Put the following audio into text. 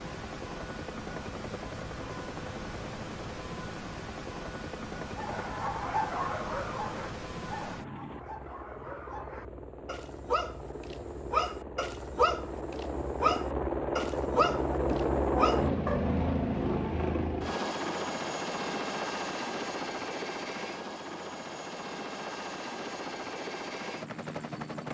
(no speech)